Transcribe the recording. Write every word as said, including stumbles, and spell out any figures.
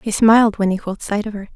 He smiled when he caught sight of her.